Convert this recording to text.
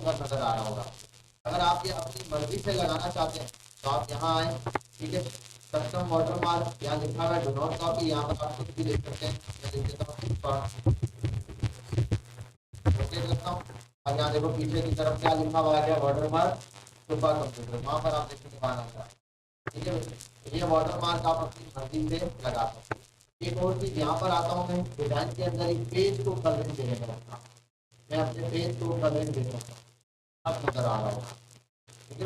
खूबसूरत नजर आ रहा होगा। अगर आप ये अपनी मर्जी से लगाना चाहते हैं तो आप यहाँ आए, ठीक है, कस्टम वाटरमार्क यहाँ लिखा हुआ है डू नॉट कॉपी, यहाँ पर आप कुछ भी लिख सकते हैं। मैं लिख देता हूँ ओके करता हूँ। अब यहाँ देखो पीछे की तरफ क्या लिखा हुआ है, वाटरमार्क सुपर कंप्यूटर, वहाँ पर आप देखने के बाद आता है, ठीक है। ये वाटरमार्क आप अपनी मर्जी से लगा सकते हैं। एक और चीज यहाँ पर आता हूँ मैं डिजाइन के अंदर एक पेज को कलरिंग देने का रखता हूँ। मैं अपने पेज को कलरिंग दे सकता हूँ, अब नजर आ रहा होगा।